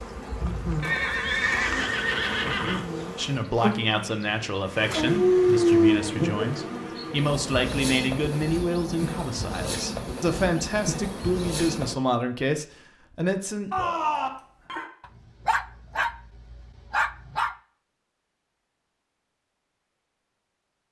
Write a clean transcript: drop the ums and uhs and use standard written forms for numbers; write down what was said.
Blocking out some natural affection. Mr. Venus rejoins. He most likely made a good many wills and codicils. It's a fantastic, gloomy business, a modern case. And it's an...